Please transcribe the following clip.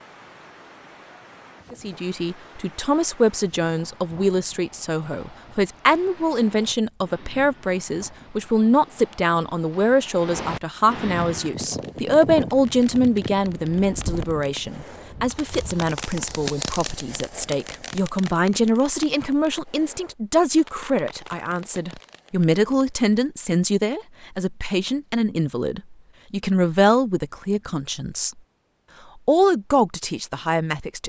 Legacy duty to Thomas Webster Jones of Wheeler Street, Soho, for his admirable invention of a pair of braces which will not slip down on the wearer's shoulders after half an hour's use. The urbane old gentleman began with immense deliberation, as befits a man of principle when property is at stake. "Your combined generosity and commercial instinct does you credit," I answered. "Your medical attendant sends you there as a patient and an invalid. You can revel with a clear conscience. All agog to teach the hieroglyphics to